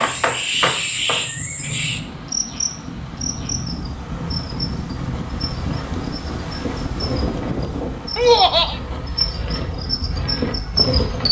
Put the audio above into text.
(no speech)